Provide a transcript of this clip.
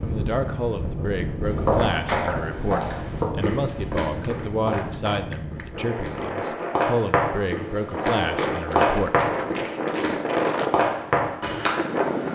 From the dark hull of the brig broke a flash and a report, and a musket ball cut the water beside them with the chirping wheels. The hull of the brig broke a flash and a report.